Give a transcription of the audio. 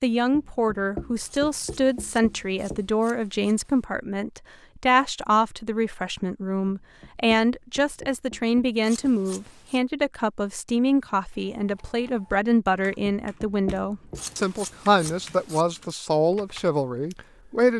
The young porter, who still stood sentry at the door of Jane's compartment, dashed off to the refreshment room, and, just as the train began to move, handed a cup of steaming coffee and a plate of bread and butter in at the window. Simple kindness that was the soul of chivalry waited